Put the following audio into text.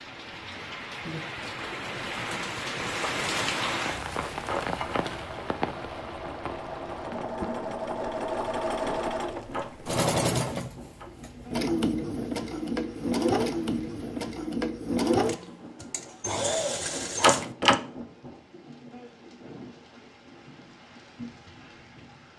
(no speech)